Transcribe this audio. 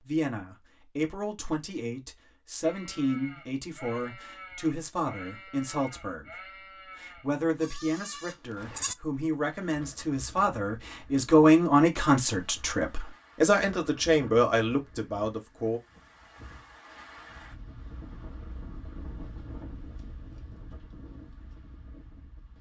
Vienna, April 28, 1784, to his father in Salzburg. Whether the pianist Richter, whom he recommends to his father, is going on a concert trip. As I entered the chamber, I looked about, of course.